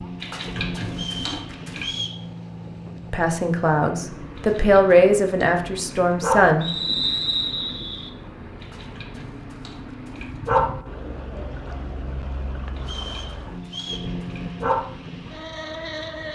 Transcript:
Passing clouds, the pale rays of an after-storm sun.